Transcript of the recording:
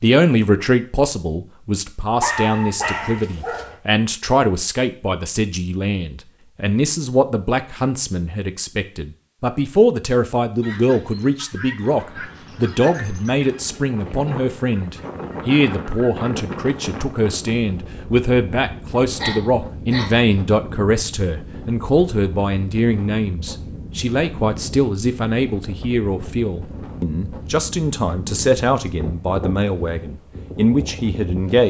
The only retreat possible was to pass down this declivity, and try to escape by the sedgy land, and this is what the Black Huntsman had expected. But before the terrified little girl could reach the big rock, the dog had made its spring upon her friend. Here the poor hunted creature took her stand, with her back close to the rock. In vain Dot caressed her, and called her by endearing names. She lay quite still, as if unable to hear or feel. Just in time to set out again by the mail wagon, in which he had engaged